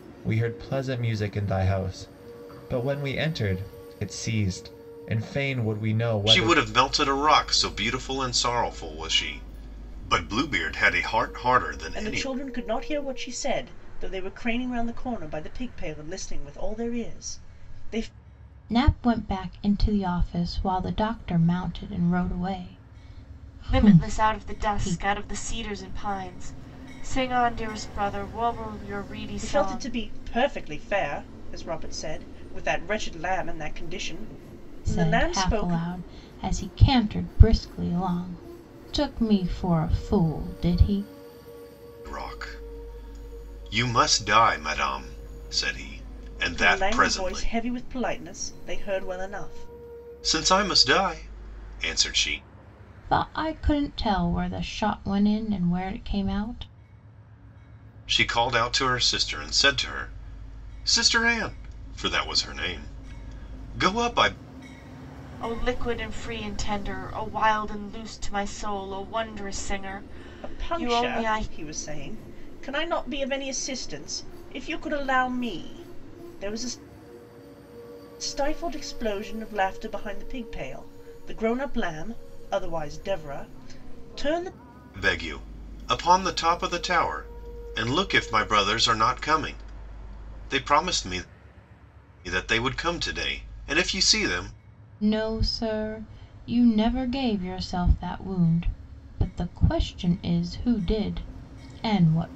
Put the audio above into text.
We heard pleasant music in thy house, but when we entered, it ceased, and fain would we know whether... She would have melted a rock, so beautiful and sorrowful was she. But Bluebeard had a heart harder than any. And the children could not hear what she said, though they were craning round the corner by the pig pail and listening with all their ears. Nap went back into the office while the doctor mounted and rode away. Limitless out of the dusk, out of the cedars and pines. Sing on, dearest brother, warble your reedy song. He felt it to be perfectly fair, as Robert said, with that wretched lamb in that condition. Said half aloud as he cantered briskly along. Took me for a fool, did he? Rock. You must die, madame, said he, and that presently. In a voice heavy with politeness, they heard well enough. Since I must die, answered she. Thought I couldn't tell where the shot went in and where it came out. She called out to her sister and said to her, Sister Anne, for that was her name, go up, O liquid and free and tender, O wild and loose to my soul, O wondrous singer. A puncture, he was saying. Can I not be of any assistance? If you could allow me. There was a stifled explosion of laughter behind the pig pail. The grown-up lamb, otherwise Deborah, turned the... Beg you, upon the top of the tower, and look if my brothers are not coming. They promised me that they would come today, and if you see them... No, sir, you never gave yourself that wound. But the question is who did, and what